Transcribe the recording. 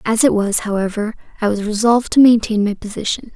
As it was, however, I was resolved to maintain my position.